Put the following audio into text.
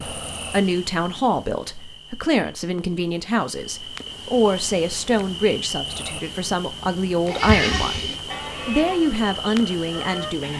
A new town hall built, a clearance of inconvenient houses, or, say, a stone bridge substituted for some ugly old iron one. There you have undoing and doing